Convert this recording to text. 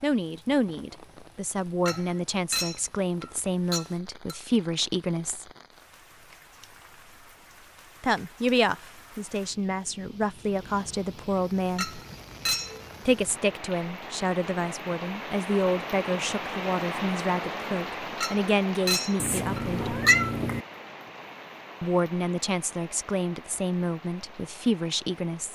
No need, no need, the Sub-Warden and the Chancellor exclaimed at the same moment, with feverish eagerness. Come, you be off, the station master roughly accosted the poor old man. Take a stick to him, shouted the Vice-Warden, as the old beggar shook the water from his ragged cloak, and again gazed meekly upward. The Warden and the Chancellor exclaimed at the same moment, with feverish eagerness.